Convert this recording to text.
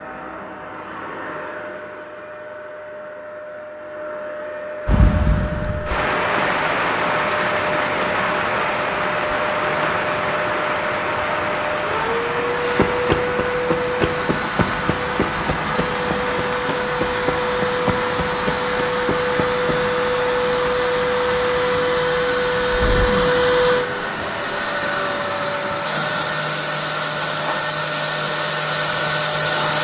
(no speech)